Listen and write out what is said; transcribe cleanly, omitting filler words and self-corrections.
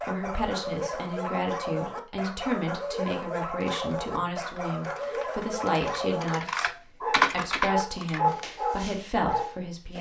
for her pettishness and ingratitude, and determined to make a reparation to honest William for the slight she had not expressed to him but had felt for his piano.